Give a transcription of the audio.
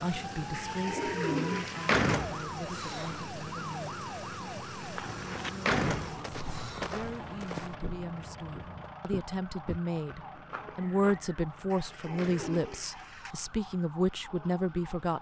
I should be disgraced in my own very easy to be understood. The attempt had been made, and words had been forced from Lily's lips, the speaking of which would never be forgotten.